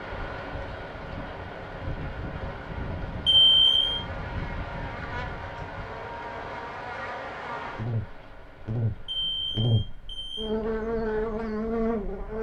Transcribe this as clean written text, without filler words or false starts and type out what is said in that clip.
(no speech)